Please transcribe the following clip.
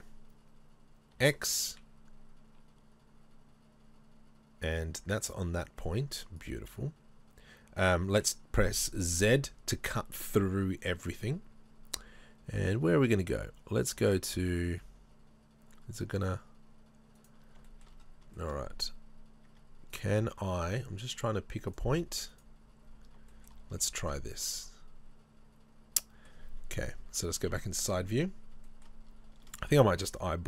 X. And that's on that point. Beautiful. Let's press Z to cut through everything. And where are we going to go? Let's go to... Is it going to... Alright. Can I... I'm just trying to pick a point. Let's try this. Okay, so let's go back into side view. I think I might just eyeball